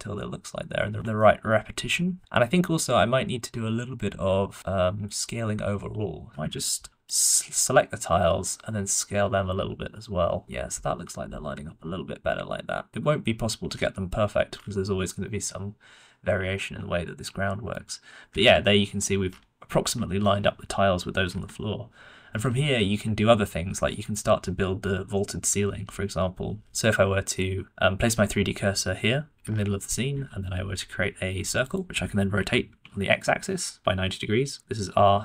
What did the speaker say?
till it looks like they're in the right repetition. And I think also I might need to do a little bit of scaling overall. I might just select the tiles and then scale them a little bit as well. Yeah, so that looks like they're lining up a little bit better like that. It won't be possible to get them perfect because there's always going to be some variation in the way that this ground works. But yeah, there you can see we've approximately lined up the tiles with those on the floor. And from here you can do other things, like you can start to build the vaulted ceiling, for example. So if I were to place my 3D cursor here in the middle of the scene, and then I were to create a circle, which I can then rotate on the x-axis by 90 degrees. This is R